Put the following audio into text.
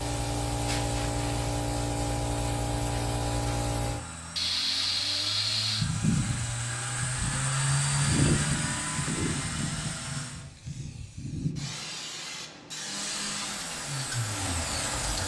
(no speech)